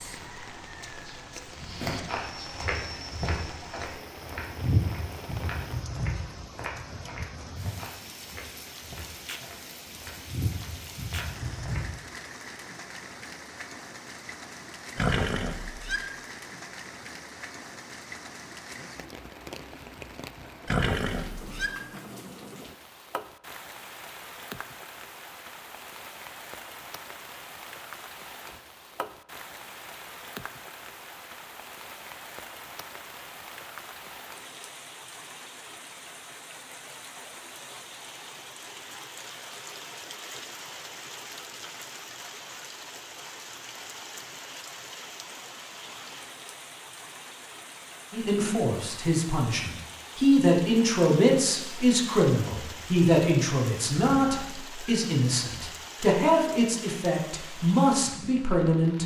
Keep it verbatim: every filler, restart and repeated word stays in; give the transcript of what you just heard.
He enforced his punishment. He that intromits is criminal. He that intromits not is innocent. To have its effect must be permanent